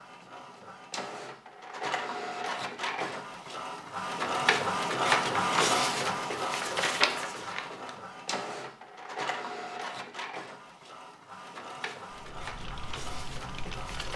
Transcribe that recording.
(no speech)